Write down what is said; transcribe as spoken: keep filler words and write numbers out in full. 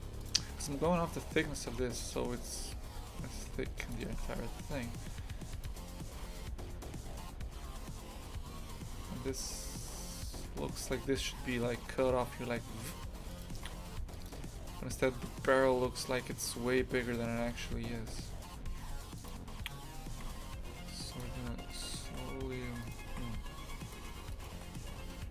I'm going off the thickness of this, so it's as thick in the entire thing. And this looks like this should be like cut off here, like. But instead, the barrel looks like it's way bigger than it actually is. So we're gonna slowly. Hmm.